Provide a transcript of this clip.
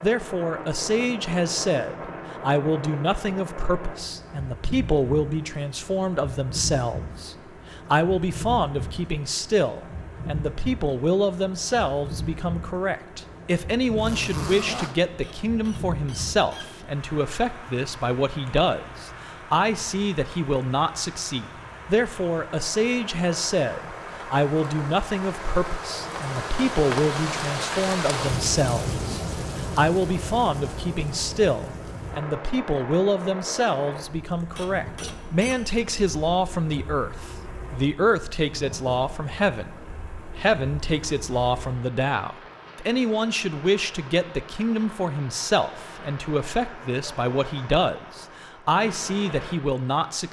Therefore a sage has said, I will do nothing of purpose, and the people will be transformed of themselves. I will be fond of keeping still, and the people will of themselves become correct. If anyone should wish to get the kingdom for himself, and to effect this by what he does, I see that he will not succeed. Therefore a sage has said, I will do nothing of purpose, and the people will be transformed of themselves. I will be fond of keeping still, and the people will of themselves become correct. Man takes his law from the earth takes its law from heaven. Heaven takes its law from the Tao. If anyone should wish to get the kingdom for himself, and to effect this by what he does, I see that he will not succeed.